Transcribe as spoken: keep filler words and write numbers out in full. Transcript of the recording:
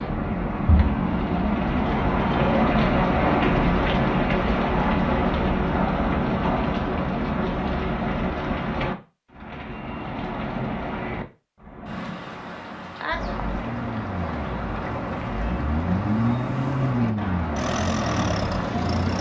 (no speech)